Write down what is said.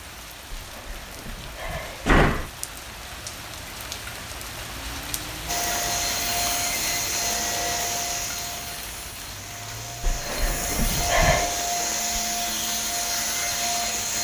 (no speech)